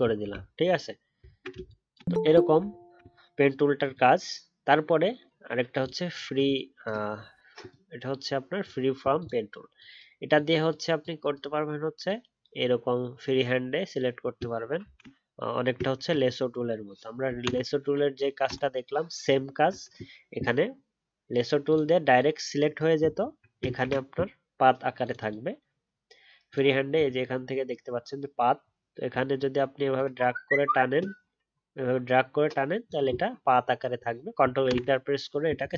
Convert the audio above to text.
করে দিলাম। ঠিক আছে, তো এরকম পেন টুলটার কাজ। তারপরে আরেকটা হচ্ছে ফ্রি, এটা হচ্ছে আপনার ফ্রি ফর্ম পেন টুল। এটা দিয়ে হচ্ছে আপনি করতে পারবেন হচ্ছে এরকম ফ্রি হ্যান্ডে সিলেক্ট করতে পারবেন, অনেকটা হচ্ছে লেসো টুলের মতো। আমরা লেসো টুলের যে কাজটা দেখলাম সেম কাজ এখানে। লেসো টুল দিয়ে ডাইরেক্ট সিলেক্ট হয়ে যেত, এখানে আপনার পাত আকারে থাকবে। ফ্রি হ্যান্ডে এই যে এখান থেকে দেখতে পাচ্ছেন যে পাত, তো এখানে যদি আপনি এভাবে ড্র্যাগ করে টানেন, তাহলে এটা পাত আকারে থাকবে। কন্ট্রোল এন্টার প্রেস করে এটাকে